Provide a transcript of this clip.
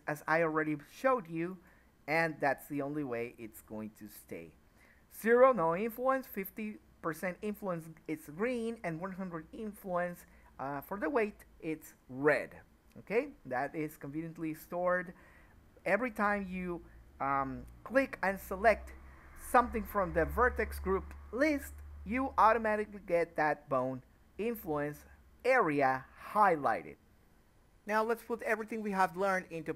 as I already showed you, and that's the only way it's going to stay. 0, no influence. 50% influence, it's green, and 100 influence for the weight, it's red. Okay, that is conveniently stored. Every time you click and select something from the Vertex group list, you automatically get that bone influence area highlighted. Now let's put everything we have learned into